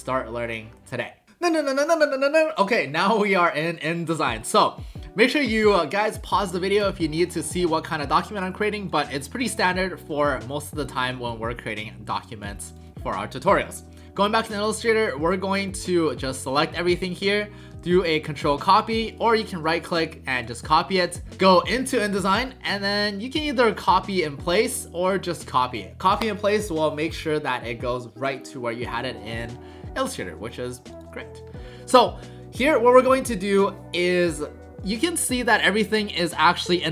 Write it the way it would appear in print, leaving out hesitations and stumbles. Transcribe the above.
Start learning today. No. Okay, now we are in InDesign. So make sure you guys pause the video if you need to see what kind of document I'm creating, but it's pretty standard for most of the time when we're creating documents for our tutorials. Going back to Illustrator, we're going to just select everything here, do a control copy, or you can right click and just copy it. Go into InDesign, and then you can either copy in place or just copy it. Copy in place will make sure that it goes right to where you had it in Illustrator, which is great. So here, what we're going to do is, you can see that everything is actually in